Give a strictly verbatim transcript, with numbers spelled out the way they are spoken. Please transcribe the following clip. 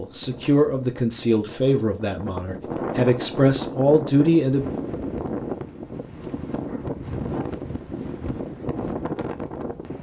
secure of the concealed favor of that monarch, had expressed all duty and